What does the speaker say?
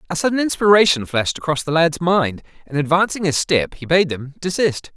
A sudden inspiration flashed across the lad's mind, and advancing a step, he bade them desist.